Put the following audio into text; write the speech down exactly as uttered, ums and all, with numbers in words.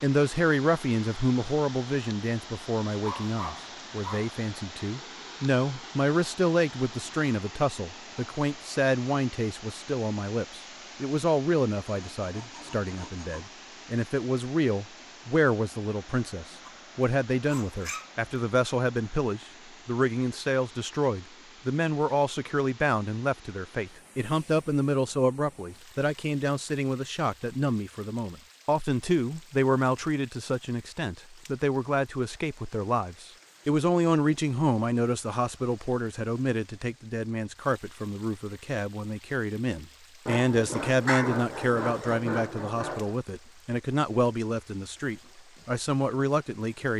And those hairy ruffians of whom a horrible vision danced before my waking eyes, were they fancied too? No, my wrist still ached with the strain of a tussle. The quaint, sad wine taste was still on my lips. It was all real enough, I decided, starting up in bed. And if it was real, where was the little princess? What had they done with her? After the vessel had been pillaged, the rigging and sails destroyed, the men were all securely bound and left to their fate. It humped up in the middle so abruptly that I came down sitting with a shock that numbed me for the moment. Often, too, they were maltreated to such an extent that they were glad to escape with their lives. It was only on reaching home I noticed the hospital porters had omitted to take the dead man's carpet from the roof of the cab when they carried him in. And as the cabman did not care about driving back to the hospital with it, and it could not well be left in the street, I somewhat reluctantly carried